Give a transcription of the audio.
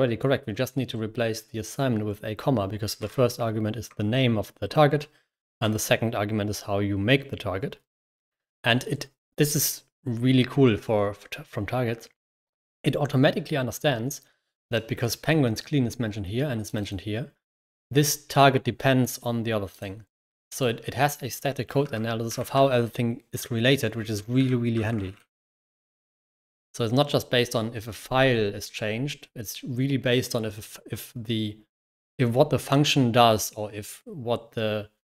Already correct. We just need to replace the assignment with a comma because the first argument is the name of the target and the second argument is how you make the target. And this is really cool from targets. It automatically understands that because penguins clean is mentioned here and is mentioned here, this target depends on the other thing. So it has a static code analysis of how everything is related, which is really, really handy. So it's not just based on if a file is changed, it's really based on if what the function does or if what the